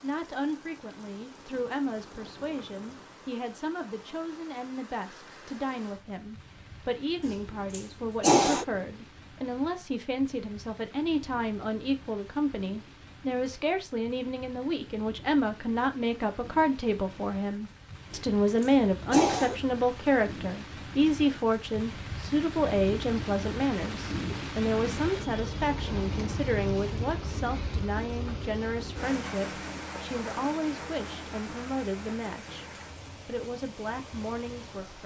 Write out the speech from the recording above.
Not unfrequently, through Emma's persuasion, he had some of the chosen and the best to dine with him, but evening parties were what he preferred, and unless he fancied himself at any time unequal to company, there was scarcely an evening in the week in which Emma could not make up a card table for him. Austen was a man of unexceptionable character, easy fortune, suitable age, and pleasant manners, and there was some satisfaction in considering with what self-denying, generous friendship she had always wished and promoted the match. But it was a black morning for